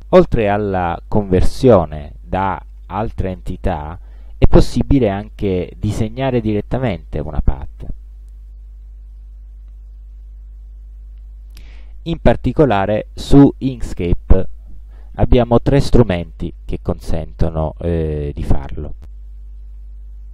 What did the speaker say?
oltre alla conversione da altra entità, è possibile anche disegnare direttamente una path. In particolare su Inkscape abbiamo 3 strumenti che consentono di farlo.